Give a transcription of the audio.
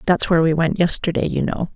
That's where we went yesterday, you know.